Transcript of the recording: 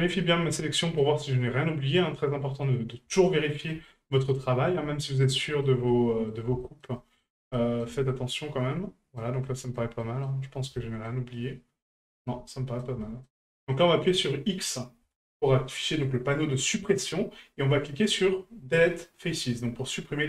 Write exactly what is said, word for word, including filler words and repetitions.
Vérifiez bien ma sélection pour voir si je n'ai rien oublié. Hein, très important de, de toujours vérifier votre travail, hein, même si vous êtes sûr de vos, de vos coupes. Euh, faites attention quand même. Voilà, donc là ça me paraît pas mal. Hein. Je pense que je n'ai rien oublié. Non, ça me paraît pas mal. Donc là on va appuyer sur X pour afficher donc, le panneau de suppression et on va cliquer sur Delete Faces, donc pour supprimer